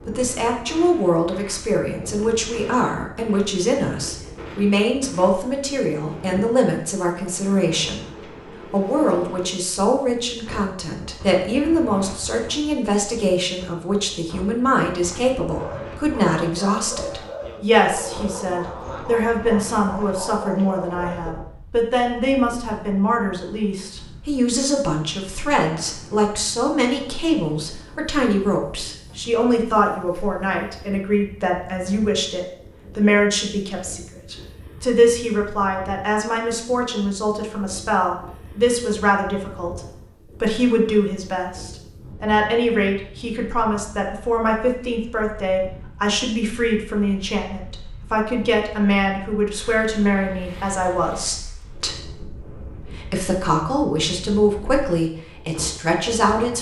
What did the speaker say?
But this actual world of experience in which we are and which is in us remains both the material and the limits of our consideration. A world which is so rich in content that even the most searching investigation of which the human mind is capable could not exhaust it. Yes, he said, there have been some who have suffered more than I have, but then they must have been martyrs at least. He uses a bunch of threads, like so many cables or tiny ropes. She only thought you a poor knight and agreed that, as you wished it, the marriage should be kept secret. To this he replied that as my misfortune resulted from a spell, this was rather difficult, but he would do his best. And at any rate, he could promise that before my 15th birthday, I should be freed from the enchantment, if I could get a man who would swear to marry me as I was. If the cockle wishes to move quickly, it stretches out its